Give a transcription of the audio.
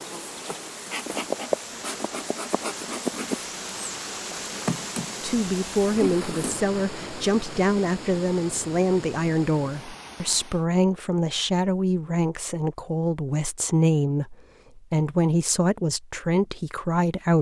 Two before him into the cellar, jumped down after them and slammed the iron door. Sprang from the shadowy ranks and called West's name, and when he saw it was Trent, he cried out.